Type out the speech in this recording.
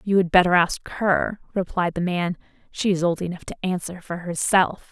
"You had better ask her," replied the man. "She is old enough to answer for herself."